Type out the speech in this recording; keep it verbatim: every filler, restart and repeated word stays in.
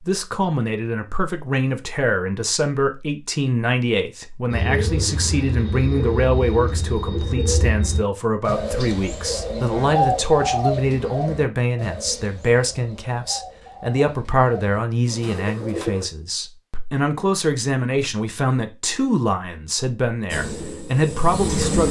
This culminated in a perfect reign of terror in December eighteen ninety-eight, when they actually succeeded in bringing the railway works to a complete standstill for about three weeks. The light of the torch illuminated only their bayonets, their bearskin caps, and the upper part of their uneasy and angry faces. And on closer examination, we found that two lions had been there, and had probably struggled